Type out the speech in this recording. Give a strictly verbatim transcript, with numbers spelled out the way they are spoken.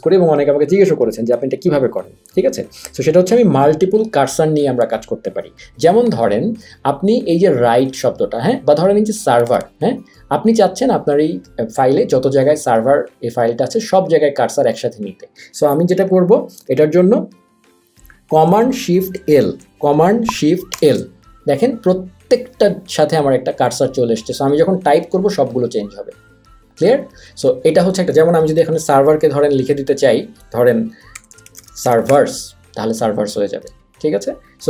করি এবং অনেকে আমাকে জিজ্ঞেসও করেছেন যে আপনি এটা কীভাবে করেন, ঠিক আছে। সো সেটা হচ্ছে আমি মাল্টিপল কার্সার নিয়ে আমরা কাজ করতে পারি। যেমন ধরেন আপনি এই যে রাইট শব্দটা, হ্যাঁ, বা ধরেন এই যে সার্ভার, হ্যাঁ, আপনি চাচ্ছেন আপনার এই ফাইলে যত জায়গায় সার্ভার এই ফাইলটা আছে সব জায়গায় কার্সার একসাথে নিতে। সো আমি যেটা করব এটার জন্য কমান্ড শিফট এল, কমান্ড শিফট এল, দেখেন প্রত্যেকটার সাথে আমার একটা কার্সার চলে এসছে। সো আমি যখন টাইপ করব সবগুলো চেঞ্জ হবে। ক্লিয়ার? সো এটা হচ্ছে একটা, যেমন আমি যদি এখানে সার্ভারকে ধরেন লিখে দিতে চাই, ধরেন সার্ভার্স, তাহলে সার্ভার্স হয়ে যাবে, ঠিক আছে। সো